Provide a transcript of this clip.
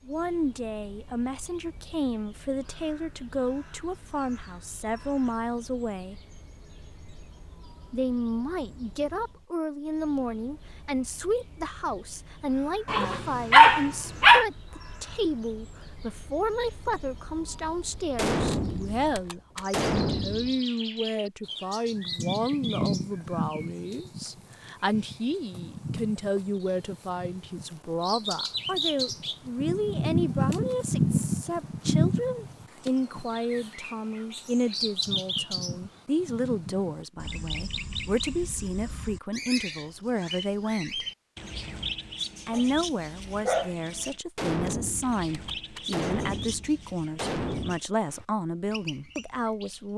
One day, a messenger came for the tailor to go to a farmhouse several miles away. They might get up early in the morning and sweep the house and light the fire and spread the table before my father comes downstairs. Well, I can tell you where to find one of the brownies, and he can tell you where to find his brother. Are there really any brownies except children? Inquired Tommy in a dismal tone. These little doors, by the way, were to be seen at frequent intervals wherever they went. And nowhere was there such a thing as a sign, even at the street corners, much less on a building. The owl was